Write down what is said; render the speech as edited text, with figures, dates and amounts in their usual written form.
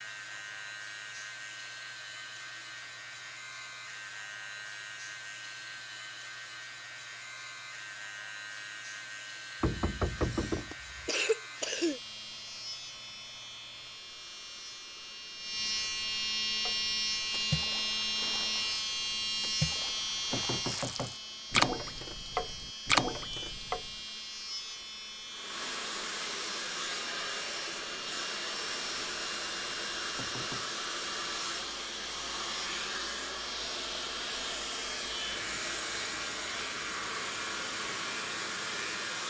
(no speech)